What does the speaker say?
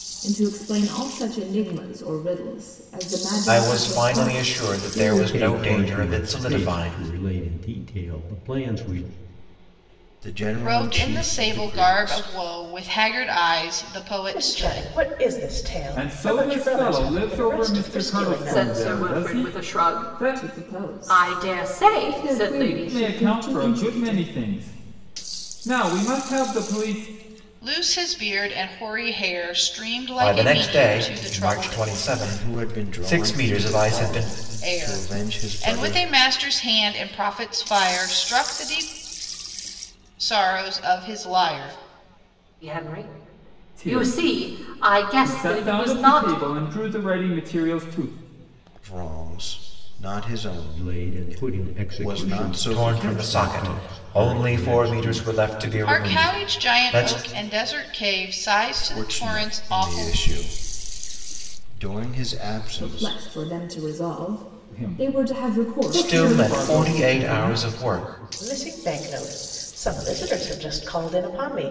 and to explain all such enigmas or riddles as the magic. I was finally assured that there was no danger of it solidifying. Relate in detail the plans we. The general robed in the sable garb of woe, with haggard eyes, the poet stood. What is this tale? And so this fellow lives over Mr. Cuddlestone's, said Sir Wilfrid with a shrug. That is suppose. I dare say, said Lady. It may account for a good many things. Now, we must have the police. Loose his beard and hoary hair streamed like a next day, March 27th, who had been drawn 6 meters of ice had been air, to avenge his brother. And with a master's hand and prophet's fire struck the deep sorrows of his lyre. Henry, you see, I guessed that it was not. The table and drew the writing materials too. Wrongs, not his own, blade and putting was not so torn from the socket. Only 4 meters were left to be removed. Our cowage, giant oak, and desert cave size to the torrent's awful issue. During his absence, left for them to resolve. They were to have recourse. Still meant 48 hours of work. Missing banknotes. Some visitors have just called in upon me.